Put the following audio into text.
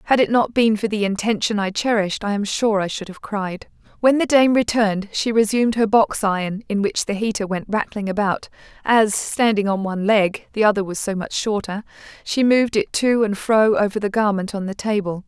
Had it not been for the intention I cherished, I am sure I should have cried. When the dame returned, she resumed her box iron, in which the heater went rattling about, as, standing on one leg, the other was so much shorter, she moved it to and fro over the garment on the table.